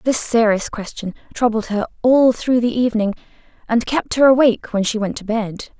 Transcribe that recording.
This Ceres question troubled her all through the evening and kept her awake when she went to bed.